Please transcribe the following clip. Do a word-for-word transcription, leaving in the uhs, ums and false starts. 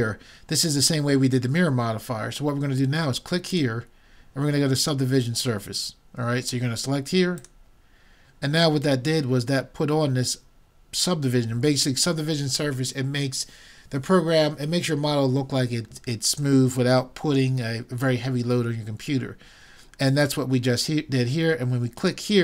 This is the same way we did the mirror modifier. So what we're going to do now is click here, and we're going to go to subdivision surface. All right, so you're going to select here. And now what that did was that put on this subdivision, basic subdivision surface. It makes the program, it makes your model look like it, it's smooth without putting a very heavy load on your computer. And that's what we just he did here. And when we click here,